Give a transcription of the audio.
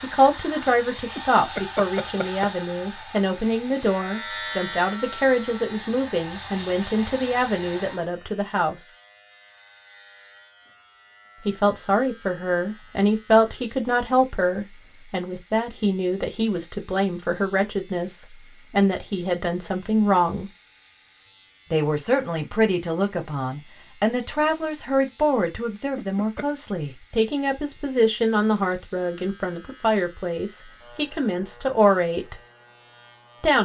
He called to the driver to stop before reaching the avenue, and opening the door, jumped out of the carriage as it was moving, and went into the avenue that led up to the house. He felt sorry for her, and he felt he could not help her, and with that he knew that he was to blame for her wretchedness, and that he had done something wrong. They were certainly pretty to look upon, and the travellers hurried forward to observe them more closely. Taking up his position on the hearth rug in front of the fireplace, he commenced to orate. "Down!